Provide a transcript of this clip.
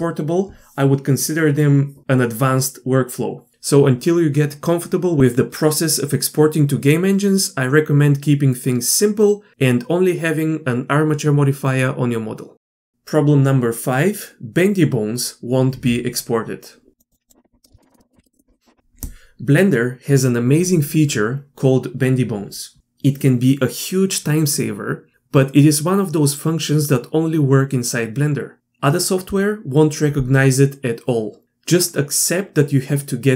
portable, I would consider them an advanced workflow. So until you get comfortable with the process of exporting to game engines, I recommend keeping things simple and only having an armature modifier on your model. Problem number 5, bendy bones won't be exported. Blender has an amazing feature called bendy bones. It can be a huge time saver, but it is one of those functions that only work inside Blender. Other software won't recognize it at all. Just accept that you have to get